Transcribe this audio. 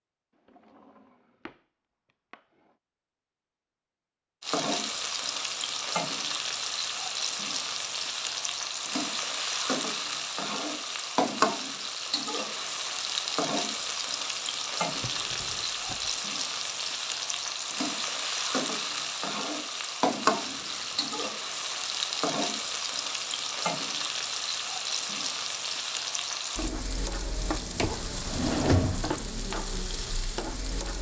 (no speech)